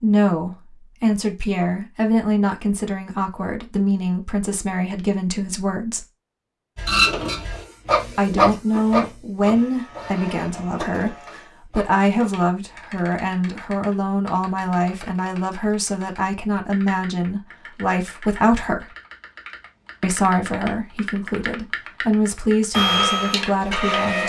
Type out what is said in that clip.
No, answered Pierre, evidently not considering awkward the meaning Princess Mary had given to his words. I don't know when I began to love her, but I have loved her and her alone all my life, and I love her so that I cannot imagine life without her. I'm sorry for her, he concluded, and was pleased to notice a little glad approval on the